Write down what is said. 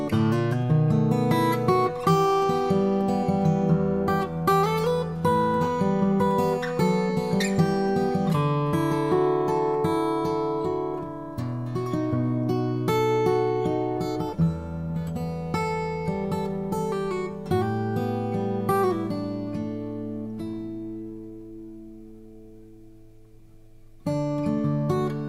(no speech)